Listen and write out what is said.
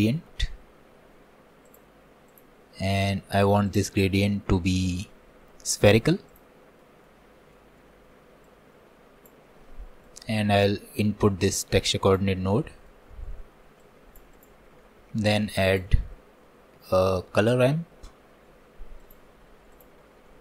gradient, and I want this gradient to be spherical, and I'll input this texture coordinate node, then add a color ramp,